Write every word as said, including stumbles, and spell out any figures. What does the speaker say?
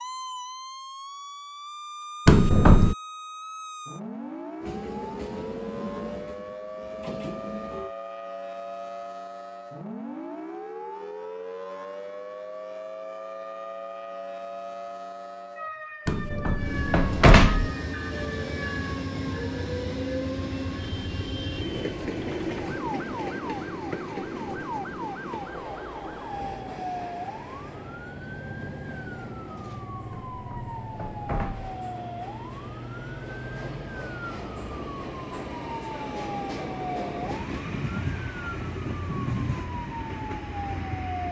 (no speech)